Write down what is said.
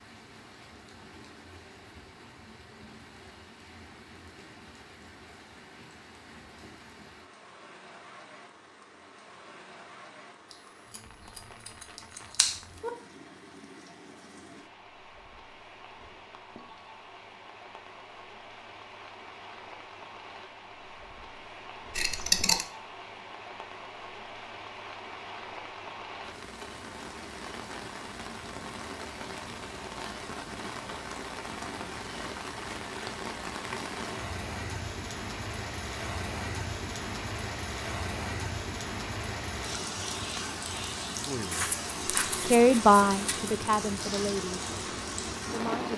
Carried by to the cabin for the ladies.